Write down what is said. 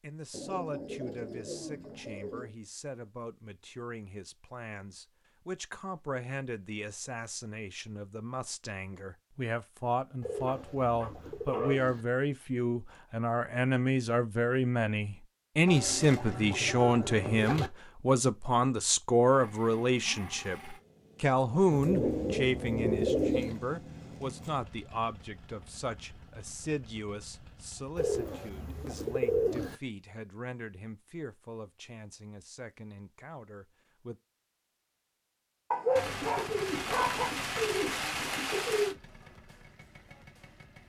In the solitude of his sick chamber, he set about maturing his plans, which comprehended the assassination of the mustanger. We have fought and fought well, but we are very few, and our enemies are very many. Any sympathy shown to him was upon the score of relationship. Calhoun, chafing in his chamber, was not the object of such assiduous solicitude. His late defeat had rendered him fearful of chancing a second encounter with